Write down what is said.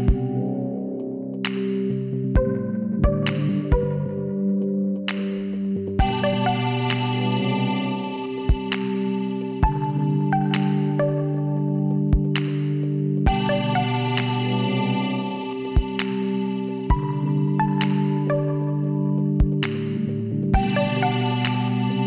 (no speech)